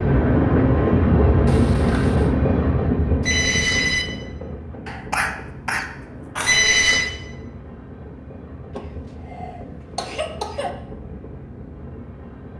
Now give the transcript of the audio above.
(no speech)